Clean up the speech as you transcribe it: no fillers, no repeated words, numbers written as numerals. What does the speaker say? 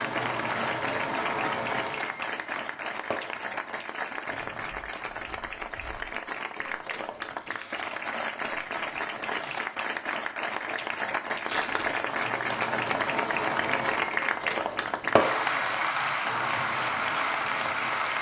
(no speech)